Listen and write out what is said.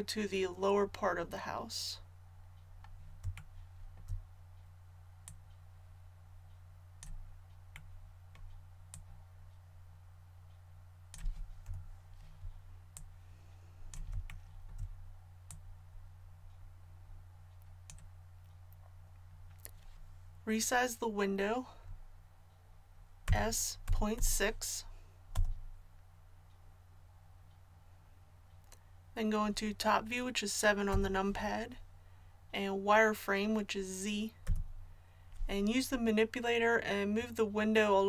to the lower part of the house. Resize the window S.6. Then go into top view, which is 7 on the numpad, and wireframe, which is Z, and use the manipulator and move the window